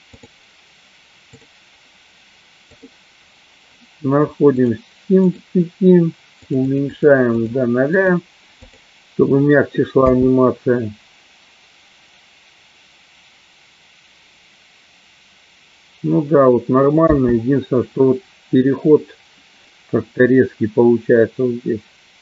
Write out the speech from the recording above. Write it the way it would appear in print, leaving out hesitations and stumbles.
Находим симптики, уменьшаем до 0, чтобы мягче шла анимация. Ну да, вот нормально. Единственное, что вот переход как-то резкий получается вот здесь.